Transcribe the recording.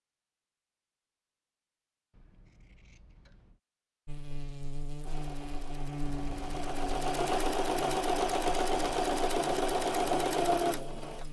(no speech)